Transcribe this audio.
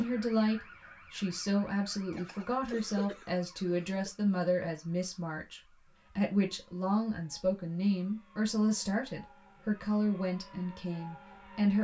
her delight, she so absolutely forgot herself as to address the mother as Miss March, at which long unspoken name Ursula started, her colour went and came, and her